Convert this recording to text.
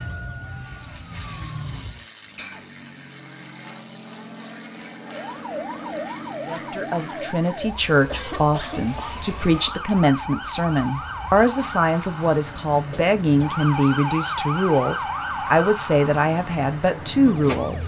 Rector of Trinity Church, Boston, to preach the commencement sermon. As far as the science of what is called begging can be reduced to rules, I would say that I have had but 2 rules.